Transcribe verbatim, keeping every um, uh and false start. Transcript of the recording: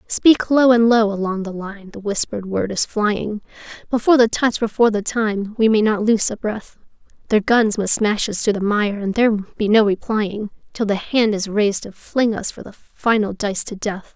Speak low and low along the line, the whispered word is flying. Before the touch, before the time, we may not loose a breath. Their guns must smash us to the mire, and there be no replying, till the hand is raised to fling us for the final dice to death.